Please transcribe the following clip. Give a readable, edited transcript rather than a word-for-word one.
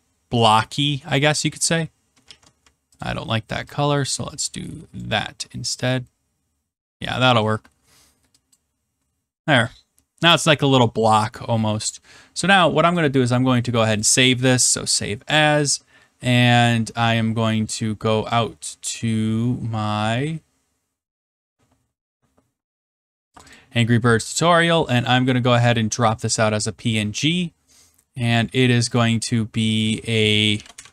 blocky, I guess you could say. I don't like that color, so let's do that instead. Yeah, that'll work. There. Now it's like a little block almost. So now what I'm going to do is I'm going to go ahead and save this. So save as, and I am going to go out to my Angry Birds tutorial, and I'm going to go ahead and drop this out as a PNG, and it is going to be a